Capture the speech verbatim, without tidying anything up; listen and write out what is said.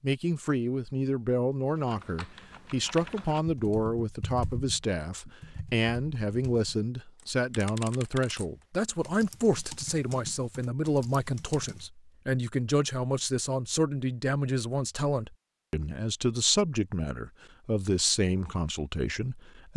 Making free with neither bell nor knocker, he struck upon the door with the top of his staff, and, having listened, sat down on the threshold. That's what I'm forced to say to myself in the middle of my contortions, and you can judge how much this uncertainty damages one's talent. As to the subject matter of this same consultation,